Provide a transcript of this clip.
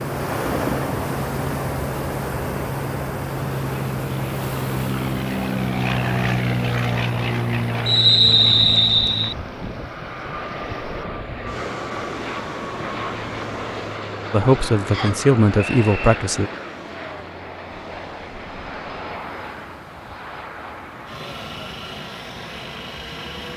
The hopes of the concealment of evil practices.